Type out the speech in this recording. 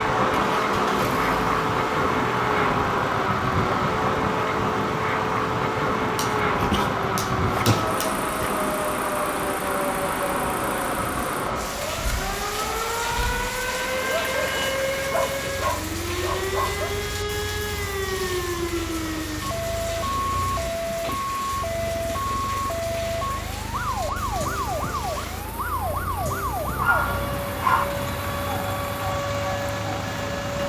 (no speech)